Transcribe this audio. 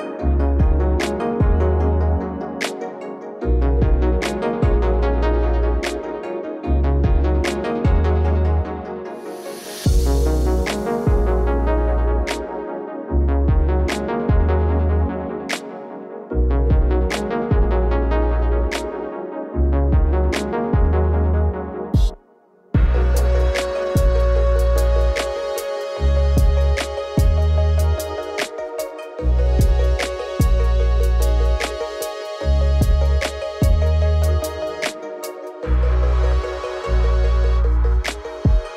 (no speech)